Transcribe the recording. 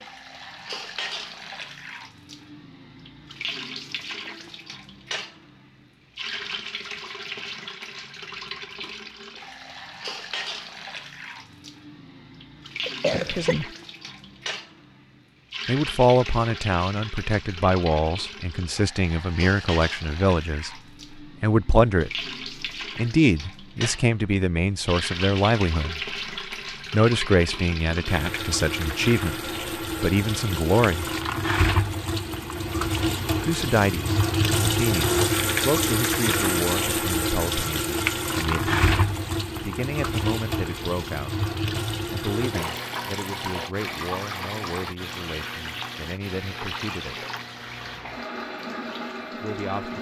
They would fall upon a town unprotected by walls and consisting of a mere collection of villages, and would plunder it. Indeed, this came to be the main source of their livelihood. No disgrace being yet attached to such an achievement, but even some glory. Thucydides, Athenians, wrote the history of the war between the Peloponnesians and the Athenians, beginning at the moment that it broke out, and believing that it would be a great war more worthy of relation than any that had preceded it. Were the obstacles